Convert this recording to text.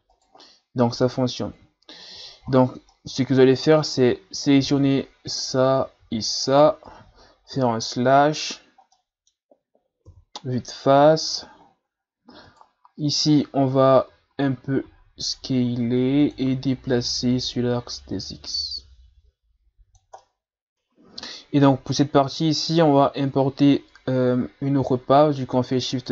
Donc ça fonctionne. Donc ce que vous allez faire, c'est sélectionner ça et ça, faire un slash, vue de face. Ici on va un peu scaler et déplacer sur l'axe des X. Et donc pour cette partie ici, on va importer une autre page, du coup on fait Shift